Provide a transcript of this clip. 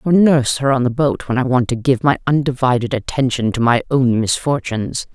or nurse her on the boat when I want to give my undivided attention to my own misfortunes.